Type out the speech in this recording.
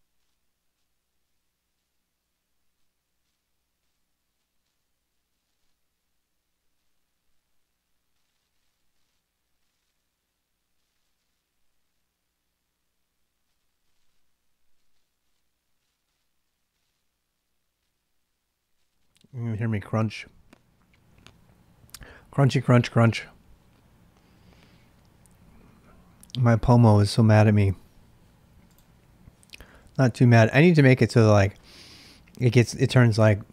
You hear me crunch. Crunchy, crunch, crunch. My Pomo is so mad at me. Not too mad. I need to make it so that, like, it turns like